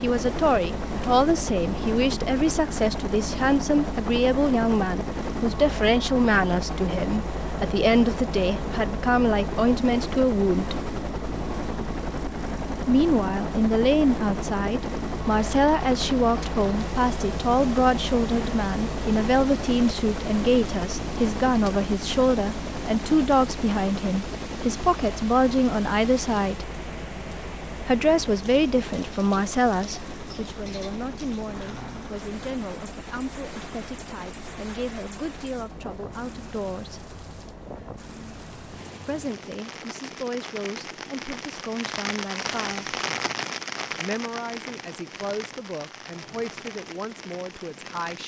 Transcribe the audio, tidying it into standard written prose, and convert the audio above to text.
He was a Tory, but all the same he wished every success to this handsome, agreeable young man, whose deferential manners to him, at the end of the day, had become like ointment to a wound. Meanwhile, in the lane outside, Marcella as she walked home passed a tall broad-shouldered man in a velveteen suit and gaiters, his gun over his shoulder, and 2 dogs behind him, his pockets bulging on either side. Her dress was very different from Marcella's, which when they were not in mourning was in general of the ample aesthetic type, and gave her a good deal of trouble out of doors. Presently Mrs. Boyce rose and put the scones down by the fire, memorizing as he closed the book and hoisted it once more to its high